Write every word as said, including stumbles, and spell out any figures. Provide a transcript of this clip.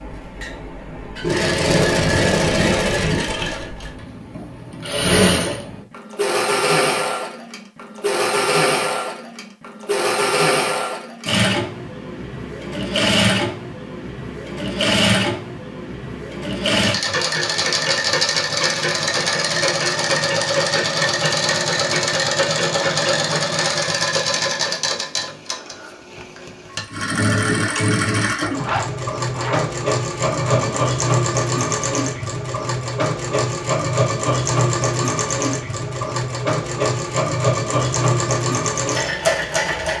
(no speech)